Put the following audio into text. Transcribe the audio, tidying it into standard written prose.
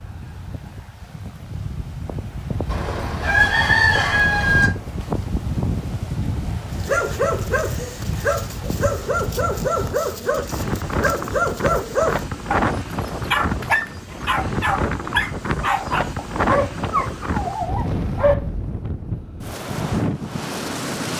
(no speech)